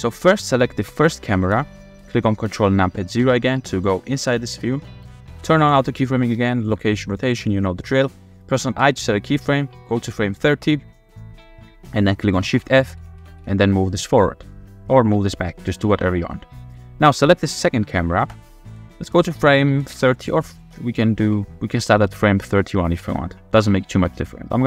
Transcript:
So first select the first camera, click on Ctrl Numpad 0 again to go inside this view. Turn on auto keyframing again, location, rotation, you know the drill. Press on I to set a keyframe, go to frame 30, and then click on Shift F, and then move this forward, or move this back, just do whatever you want. Now select the second camera, let's go to frame 30, or we can start at frame 31 if you want, doesn't make too much difference.